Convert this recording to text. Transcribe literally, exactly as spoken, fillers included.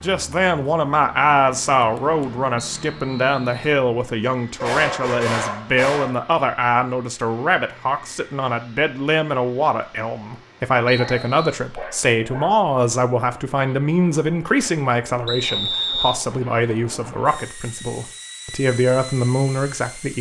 Just then, one of my eyes saw a roadrunner skipping down the hill with a young tarantula in his bill, and the other eye noticed a rabbit hawk sitting on a dead limb in a water elm. If I later take another trip, say to Mars, I will have to find a means of increasing my acceleration, possibly by the use of the rocket principle. The T of the Earth and the Moon are exactly equal.